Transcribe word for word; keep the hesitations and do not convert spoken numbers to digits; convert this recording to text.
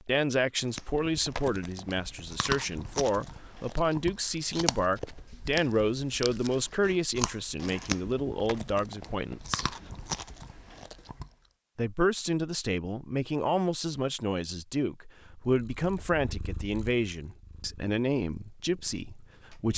Dan's actions poorly supported his master's assertion, for, upon Duke's ceasing to bark, Dan rose and showed the most courteous interest in making the little old dog's acquaintance. They burst into the stable, making almost as much noise as Duke, who had become frantic at the invasion, and a name, Gypsy, which